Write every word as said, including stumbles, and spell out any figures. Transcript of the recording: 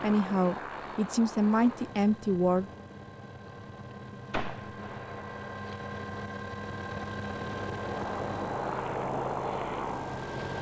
Anyhow, it seems a mighty empty world.